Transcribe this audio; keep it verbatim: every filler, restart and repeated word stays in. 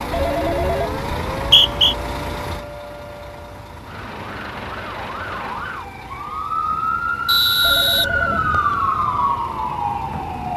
(no speech)